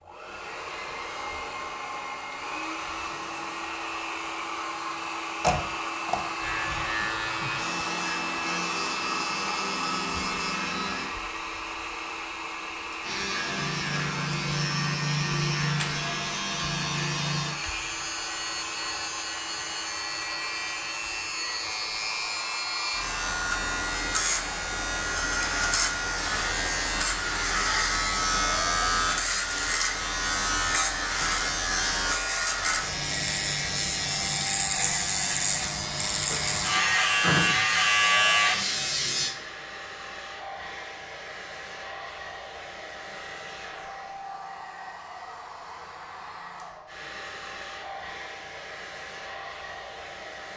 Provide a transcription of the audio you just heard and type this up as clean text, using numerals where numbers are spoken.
(no speech)